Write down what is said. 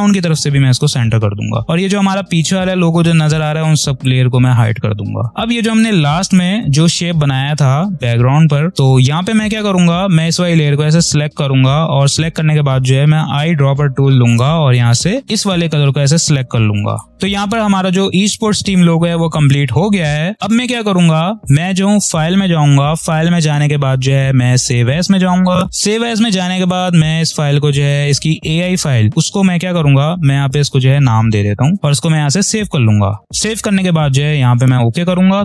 उनकी तरफ से भी मैं इसको सेंटर कर दूंगा। और ये जो हमारा पीछे वाला लोगो जो नजर आ रहा है उन सब लेयर को मैं हाइड कर दूंगा। अब ये जो हमने लास्ट में जो शेप बनाया था बैकग्राउंड पर, तो यहाँ पे मैं क्या करूंगा, मैं इस वाली लेयर को ऐसे सिलेक्ट करूंगा और सिलेक्ट करने के बाद जो है मैं आई ड्रॉपर टूल लूंगा और यहाँ से इस वाले कलर को ऐसे सिलेक्ट कर लूंगा। तो यहाँ पर हमारा जो eSports टीम लोगो है वो कंप्लीट हो गया है। अब मैं क्या करूंगा, मैं जो फाइल में जाऊंगा, फाइल में जाने के बाद जो है मैं सेव एज में जाऊंगा। सेव एज में जाने के बाद मैं इस फाइल को जो है इसकी AI फाइल उसको मैं क्या करूंगा, मैं यहाँ पे इसको जो है नाम दे देता हूँ और इसको मैं यहाँ से सेव कर लूंगा। सेव करने के बाद जो है यहाँ पे मैं ओके करूंगा।